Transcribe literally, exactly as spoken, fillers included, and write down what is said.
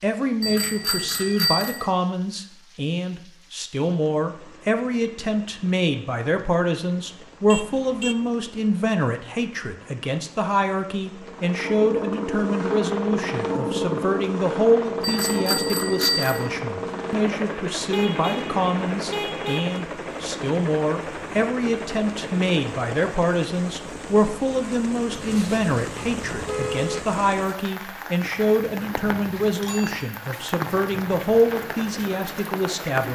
every measure pursued by the Commons and, still more, every attempt made by their partisans were full of the most inveterate hatred against the hierarchy and showed a determined resolution of subverting the whole ecclesiastical establishment. Measure pursued by the Commons and, still more, every attempt made by their partisans were full of the most inveterate hatred against the hierarchy and showed a determined resolution of subverting the whole ecclesiastical establishment.